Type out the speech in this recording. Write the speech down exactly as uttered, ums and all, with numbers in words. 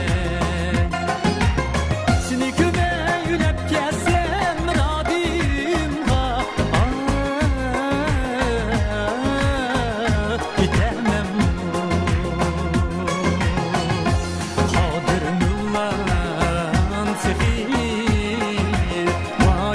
(no speech)